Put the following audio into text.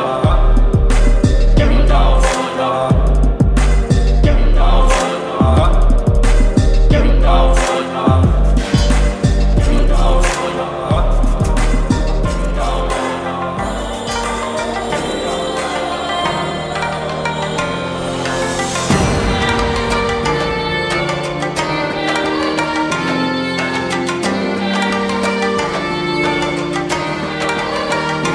(no speech)